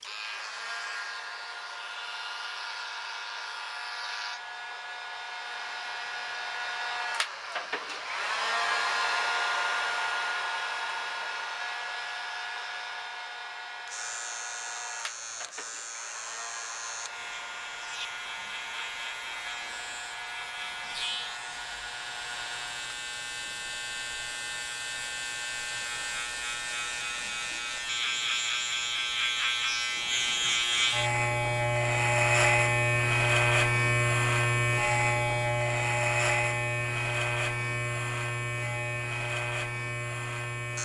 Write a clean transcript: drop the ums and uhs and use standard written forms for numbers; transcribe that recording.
(no speech)